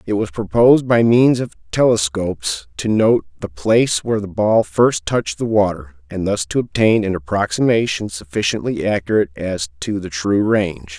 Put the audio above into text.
It was proposed by means of telescopes to note the place where the ball first touched the water, and thus to obtain an approximation sufficiently accurate as to the true range.